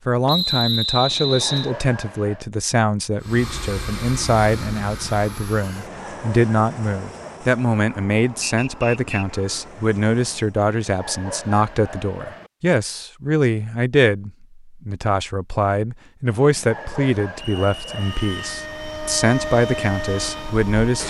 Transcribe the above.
For a long time, Natasha listened attentively to the sounds that reached her from inside and outside the room, and did not move. That moment, a maid sent by the Countess, who had noticed her daughter's absence, knocked at the door. "Yes, really, I did," Natasha replied, in a voice that pleaded to be left in peace. Sent by the Countess, who had noticed